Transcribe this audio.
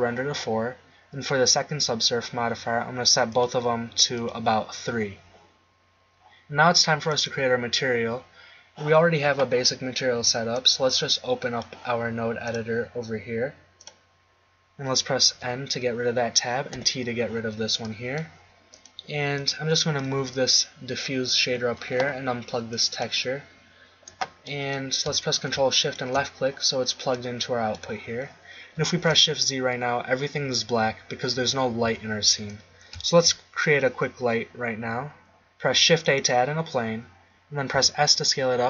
render to 4, and for the second subsurf modifier, I'm going to set both of them to about 3. Now it's time for us to create our material. We already have a basic material set up, so let's just open up our node editor over here. And let's press N to get rid of that tab, and T to get rid of this one here. And I'm just going to move this diffuse shader up here and unplug this texture. And let's press Ctrl Shift and left click so it's plugged into our output here. And if we press Shift Z right now, everything is black because there's no light in our scene. So let's create a quick light right now. Press Shift A to add in a plane, and then press S to scale it up.